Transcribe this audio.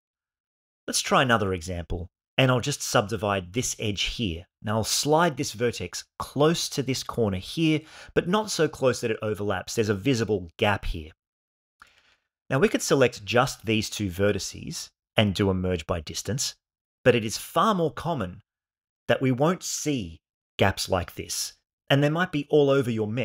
Let's try another example, and I'll just subdivide this edge here. Now I'll slide this vertex close to this corner here, but not so close that it overlaps. There's a visible gap here. Now we could select just these two vertices and do a merge by distance, but it is far more common that we won't see gaps like this, and they might be all over your mesh.